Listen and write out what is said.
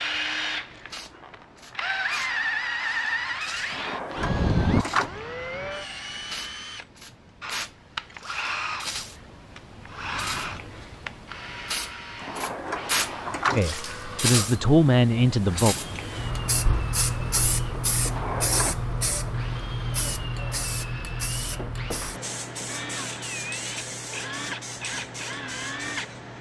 Okay, but as the tall man entered the vault,